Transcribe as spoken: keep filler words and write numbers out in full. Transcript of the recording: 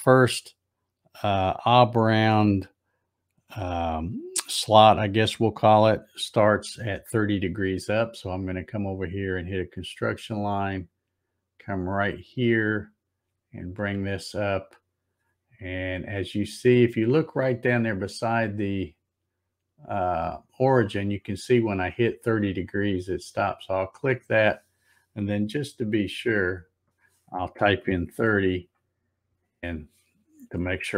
first uh, op-round um, slot, I guess we'll call it, starts at thirty degrees up. So I'm going to come over here and hit a construction line, come right here and bring this up. And as you see, if you look right down there beside the uh, origin, you can see when I hit thirty degrees, it stops. So I'll click that. And then just to be sure, I'll type in thirty and to make sure